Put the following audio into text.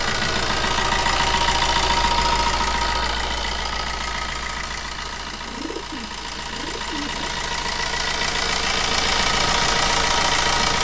(no speech)